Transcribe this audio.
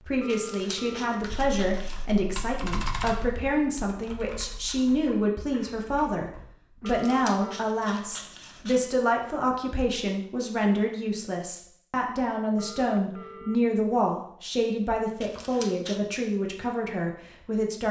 Previously she had had the pleasure and excitement of preparing something which she knew would please her father; but now, alas, this delightful occupation was rendered useless. She sat down on the stone near the wall, shaded by the thick foliage of a tree which covered her with its dark